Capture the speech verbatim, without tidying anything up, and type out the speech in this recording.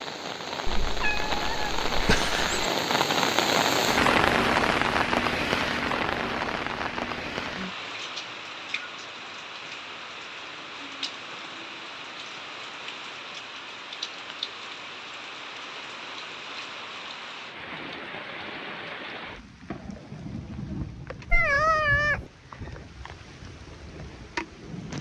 (no speech)